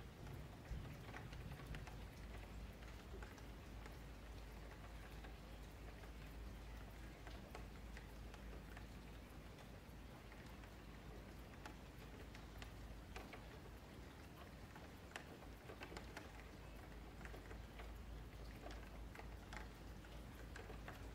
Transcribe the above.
(no speech)